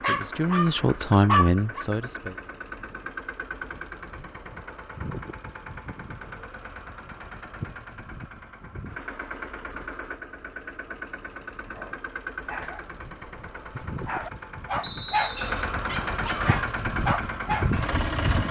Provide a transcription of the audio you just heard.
It was during the short time when, so to speak,